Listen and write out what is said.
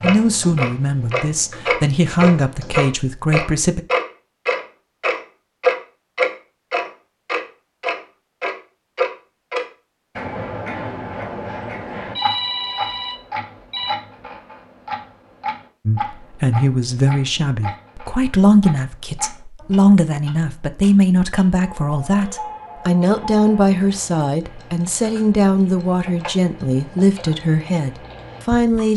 No sooner remembered this than he hung up the cage with great precipitation. And he was very shabby. Quite long enough, Kit. Longer than enough, but they may not come back for all that. I knelt down by her side and, setting down the water gently, lifted her head. Finally,